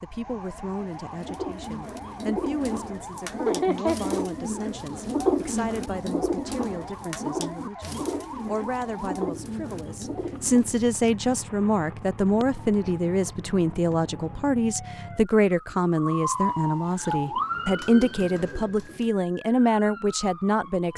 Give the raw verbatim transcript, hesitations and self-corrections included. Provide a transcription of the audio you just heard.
The people were thrown into agitation, and few instances occurred of more violent dissensions, excited by the most material differences in religion, or rather by the most frivolous, since it is a just remark that the more affinity there is between theological parties, the greater commonly is their animosity. Had indicated the public feeling in a manner which had not been